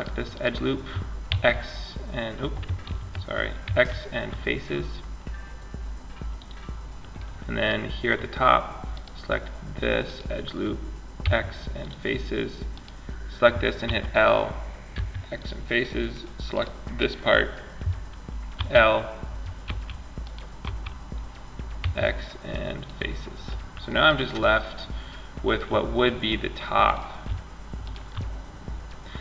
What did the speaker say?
this edge loop, X and faces. And then here at the top, select this edge loop, X and faces. Select this and hit L, X and faces. Select this part, L, X and faces. So now I'm just left with what would be the top.